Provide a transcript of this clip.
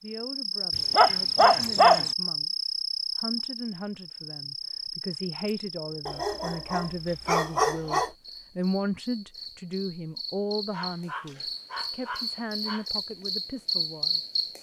The older brother, who had taken the name of monks, hunted for them because he hated Oliver on account of their father's will, and wanted to do him all the harm he could. He kept his hand in the pocket where the pistol was,